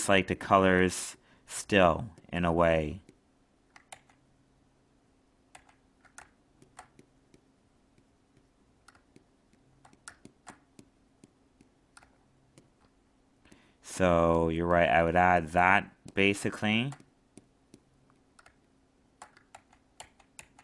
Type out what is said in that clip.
like the colors still in a way. So you're right, I would add that basically.